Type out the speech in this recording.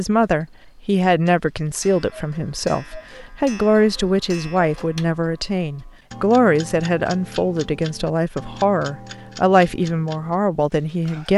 His mother, he had never concealed it from himself, had glories to which his wife would never attain, glories that had unfolded against a life of horror, a life even more horrible than he had guessed.